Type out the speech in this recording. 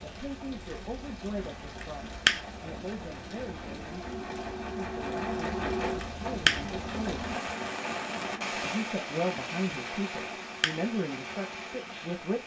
The Pinkies were overjoyed at this promise, and it made them very, very uneasy, since the Rabbit was always in good spirits. But he kept well behind his people, remembering the sharp stick with which